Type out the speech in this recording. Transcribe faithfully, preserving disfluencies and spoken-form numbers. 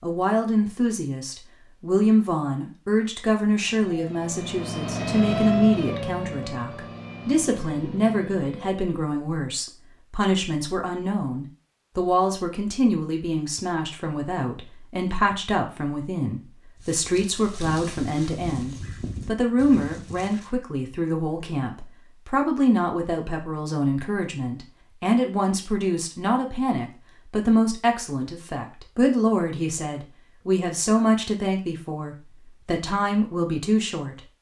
A wild enthusiast, William Vaughan urged Governor Shirley of Massachusetts to make an immediate counterattack. Discipline, never good, had been growing worse. Punishments were unknown. The walls were continually being smashed from without and patched up from within. The streets were plowed from end to end. But the rumor ran quickly through the whole camp, probably not without Pepperrell's own encouragement, and at once produced not a panic, but the most excellent effect. "Good Lord," he said, "we have so much to thank thee for. The time will be too short."